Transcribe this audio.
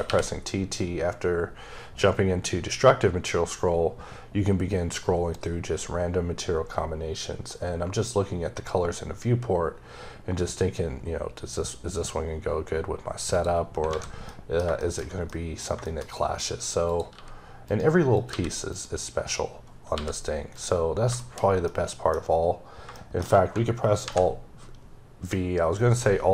pressing TT after jumping into destructive material scroll, you can begin scrolling through just random material combinations. And I'm just looking at the colors in the viewport and just thinking, you know, is this one going to go good with my setup, or is it going to be something that clashes? So, and every little piece is special on this thing. So that's probably the best part of all. In fact, we could press Alt V. I was going to say Alt